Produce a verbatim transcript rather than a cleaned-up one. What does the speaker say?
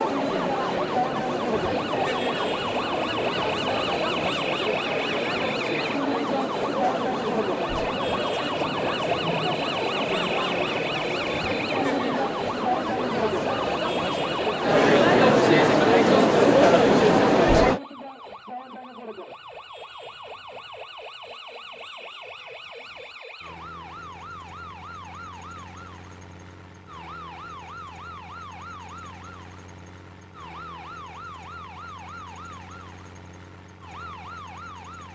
(no speech)